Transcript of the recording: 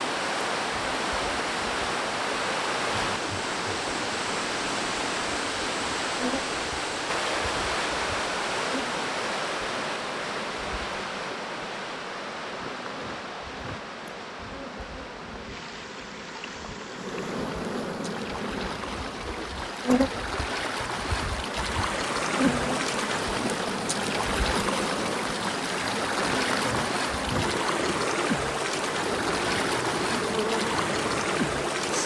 (no speech)